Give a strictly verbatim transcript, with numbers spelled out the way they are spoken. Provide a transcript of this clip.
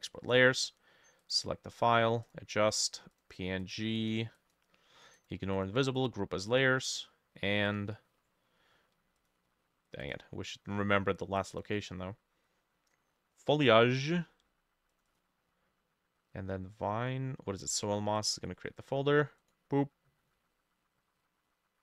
export layers, select the file, adjust, P N G, ignore invisible, group as layers, and dang it, we should remember the last location though. Foliage, and then vine, what is it, soil moss is going to create the folder, boop.